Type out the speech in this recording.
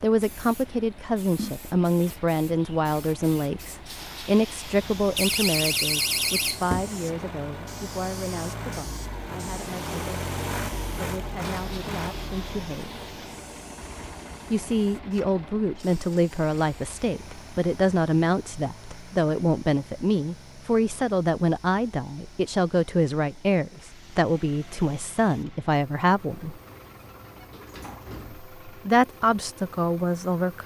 There was a complicated cousinship among these Brandons, Wilders, and Lakes. Inextricable intermarriages, which 5 years ago, before I renounced the bar, I had at my table, but which had now relapsed into hate. You see, the old brute meant to leave her a life estate, but it does not amount to that, though it won't benefit me, for he settled that when I die, it shall go to his right heirs. That will be to my son, if I ever have one. That obstacle was overcome.